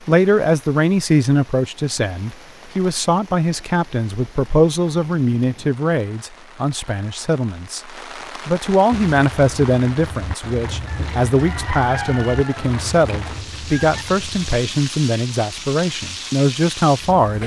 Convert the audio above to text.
Later, as the rainy season approached its end, he was sought by his captains with proposals of remunerative raids on Spanish settlements. But to all he manifested an indifference which, as the weeks passed and the weather became settled, begot first impatience and then exasperation. Knows just how far it